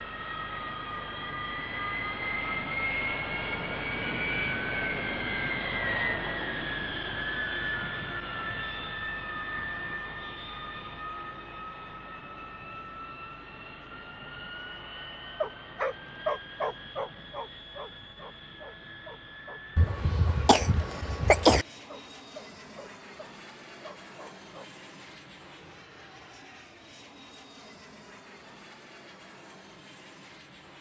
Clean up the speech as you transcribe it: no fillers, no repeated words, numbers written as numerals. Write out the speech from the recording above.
(no speech)